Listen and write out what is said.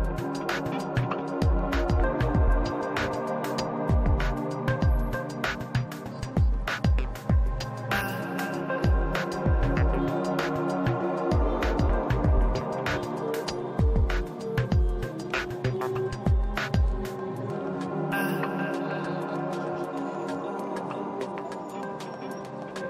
(no speech)